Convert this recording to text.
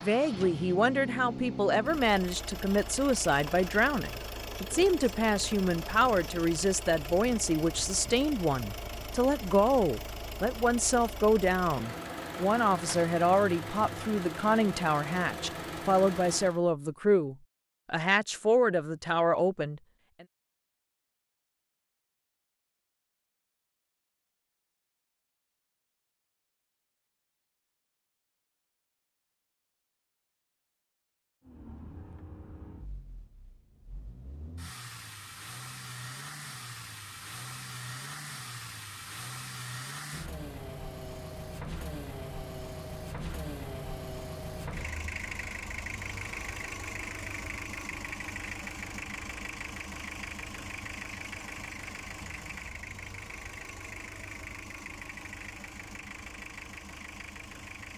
Vaguely, he wondered how people ever managed to commit suicide by drowning. It seemed to pass human power to resist that buoyancy which sustained one, to let go, let oneself go down. One officer had already popped through the conning tower hatch, followed by several of the crew. A hatch forward of the tower opened, and